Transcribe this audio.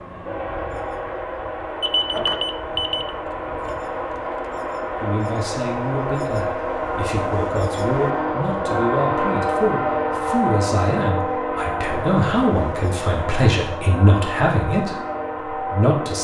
Begin by saying Robin If you walk out to war, not to be well pleased, for, fool as I am, I don't know how one can find pleasure in not having it. Not to